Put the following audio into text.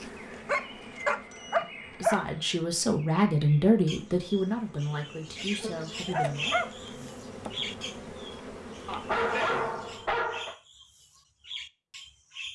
Besides, she was so ragged and dirty that he would not have been likely to do so had he been alive.